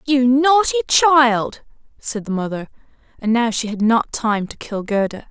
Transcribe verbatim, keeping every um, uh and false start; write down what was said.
"You naughty child," said the mother, and now she had not time to kill Gerda.